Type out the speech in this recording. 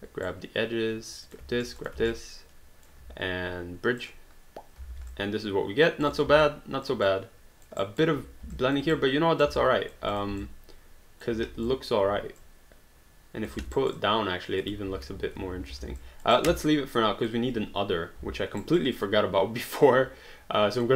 I grab the edges, grab this, and bridge. And this is what we get. Not so bad, not so bad. A bit of blending here, but you know what, that's alright. Because it looks alright. And if we pull it down, actually, it even looks a bit more interesting. Let's leave it for now, because we need an other, which I completely forgot about before. So I'm going